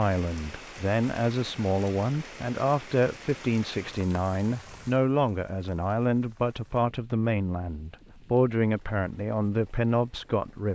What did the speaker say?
island, then as a smaller one, and after 1569 no longer as an island but a part of the mainland, bordering apparently on the Penobscot River.